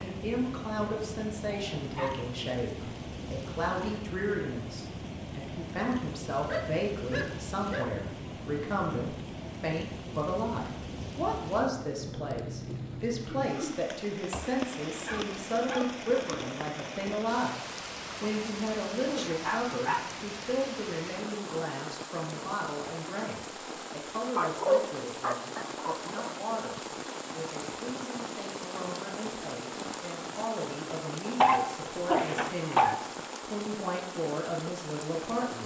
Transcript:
An dim cloud of sensation taking shape, a cloudy dreariness, and he found himself vaguely somewhere, recumbent, faint but alive. What was this place? This place that to his senses seemed suddenly quivering like a thing alive. When he had a little recovered, he filled the remaining glass from the bottle and drank. A colorless liquid it was, but not water, with a pleasing faint aroma and taste, and quality of immediate support and stimulus, in the white floor of his little apartment.